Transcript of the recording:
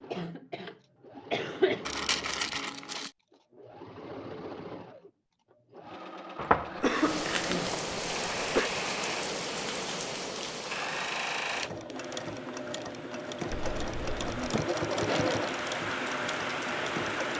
(no speech)